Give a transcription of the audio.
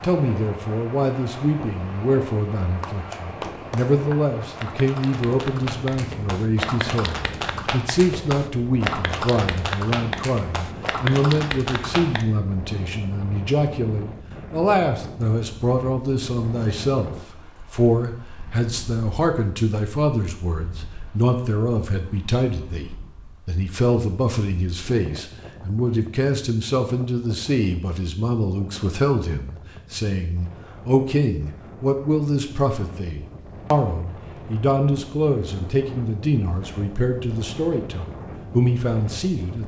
Tell me, therefore, why this weeping, and wherefore thine affliction? Nevertheless, the king neither opened his mouth nor raised his head, but ceased not to weep and cry with a loud crying, and lament with exceeding lamentation, and ejaculate, Alas, thou hast brought all this on thyself. For, hadst thou hearkened to thy father's words, naught thereof had betided thee. Then he fell to buffeting his face, and would have cast himself into the sea, but his Mamelukes withheld him, saying, O king, what will this profit thee? Sorrowed, he donned his clothes, and taking the dinars, repaired to the storyteller, whom he found seated